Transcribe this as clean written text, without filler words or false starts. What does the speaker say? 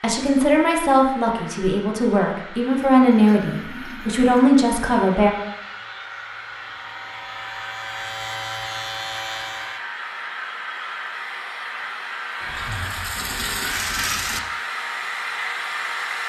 I should consider myself lucky to be able to work, even for an annuity, which would only just cover bare.